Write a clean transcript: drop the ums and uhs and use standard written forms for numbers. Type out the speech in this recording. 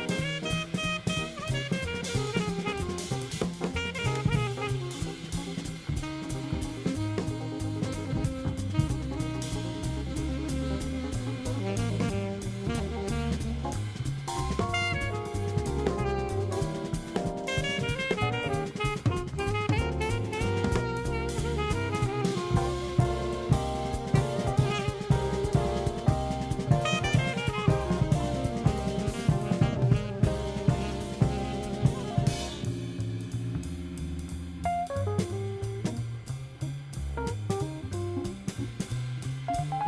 (no speech)